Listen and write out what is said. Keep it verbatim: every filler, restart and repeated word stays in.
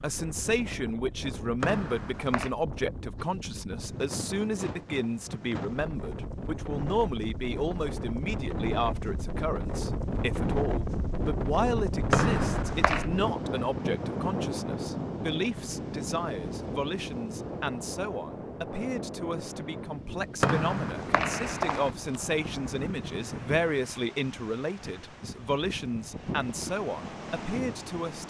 A sensation which is remembered becomes an object of consciousness as soon as it begins to be remembered, which will normally be almost immediately after its occurrence, if at all. But while it exists, it is not an object of consciousness. Beliefs, desires, volitions, and so on appeared to us to be complex phenomena consisting of sensations and images variously interrelated. Volitions, and so on appeared to us